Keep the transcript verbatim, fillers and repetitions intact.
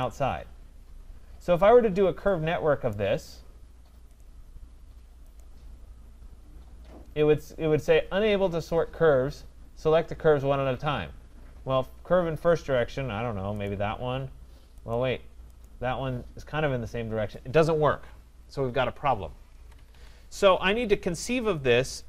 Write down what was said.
outside. So if I were to do a curved network of this, it would, it would say unable to sort curves, select the curves one at a time. Well, curve in first direction, I don't know, maybe that one. Well, wait, that one is kind of in the same direction. It doesn't work, so we've got a problem. So I need to conceive of this